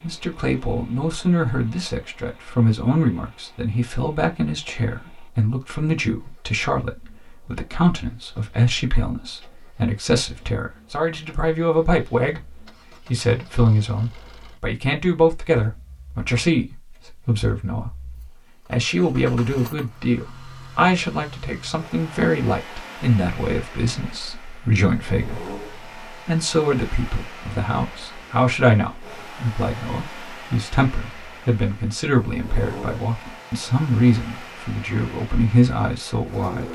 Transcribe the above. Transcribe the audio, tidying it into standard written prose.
Mr. Claypole no sooner heard this extract from his own remarks than he fell back in his chair and looked from the Jew to Charlotte with a countenance of ashy paleness and excessive terror. "Sorry to deprive you of a pipe, Wegg," he said, filling his own, "but you can't do both together." "But you see," observed Noah, "as she will be able to do a good deal, I should like to take something very light in that way of business," rejoined Fagin. "And so are the people of the house." "How should I know?" replied Noah, whose temper had been considerably impaired by walking. Some reason for the Jew opening his eyes so wide